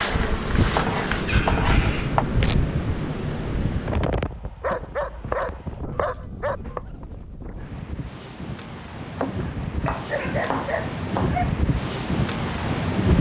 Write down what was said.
(no speech)